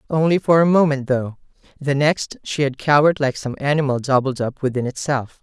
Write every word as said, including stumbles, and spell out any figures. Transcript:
Only for a moment, though. The next, she had cowered like some animal doubled up within itself.